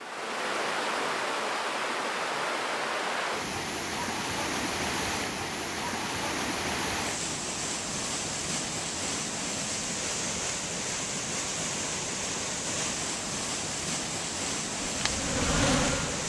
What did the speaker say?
(no speech)